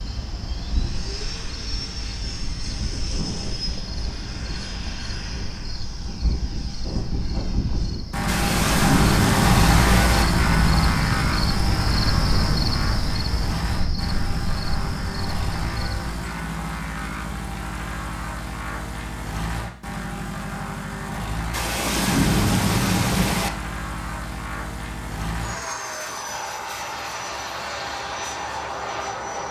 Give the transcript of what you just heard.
(no speech)